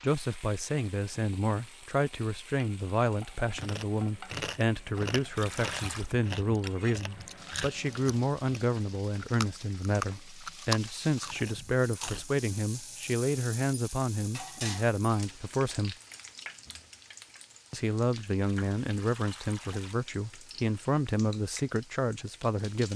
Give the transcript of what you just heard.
Joseph, by saying this and more, tried to restrain the violent passion of the woman, and to reduce her affections within the rules of reason. But she grew more ungovernable and earnest in the matter. And since she despaired of persuading him, she laid her hands upon him, and had a mind to force him. As he loved the young man and reverenced him for his virtue, he informed him of the secret charge his father had given.